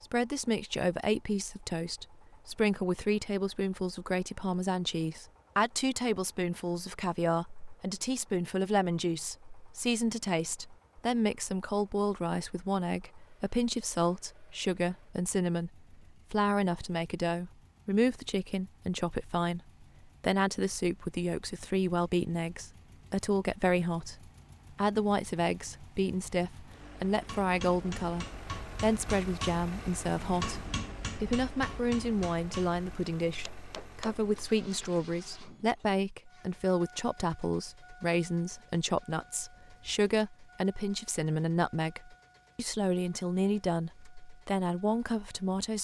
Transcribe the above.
Spread this mixture over 8 pieces of toast. Sprinkle with 3 tablespoonfuls of grated Parmesan cheese. Add 2 tablespoonfuls of caviar and a teaspoonful of lemon juice. Season to taste. Then mix some cold boiled rice with 1 egg, a pinch of salt, sugar and cinnamon. Flour enough to make a dough. Remove the chicken and chop it fine. Then add to the soup with the yolks of 3 well-beaten eggs. Let all get very hot. Add the whites of eggs, beaten stiff, and let fry a golden colour. Then spread with jam and serve hot. Dip enough macaroons in wine to line the pudding dish. Cover with sweetened strawberries. Let bake and fill with chopped apples, raisins and chopped nuts, sugar and a pinch of cinnamon and nutmeg. Slowly until nearly done. Then add 1 cup of tomato